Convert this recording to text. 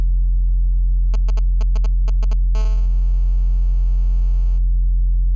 (no speech)